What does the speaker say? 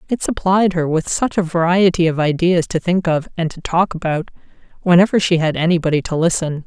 It supplied her with such a variety of ideas to think of and to talk about, whenever she had anybody to listen.